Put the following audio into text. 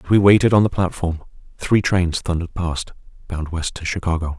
We waited on the platform. 3 trains thundered past, bound west to Chicago.